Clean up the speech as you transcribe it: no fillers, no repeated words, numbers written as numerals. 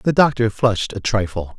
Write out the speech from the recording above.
The doctor flushed a trifle.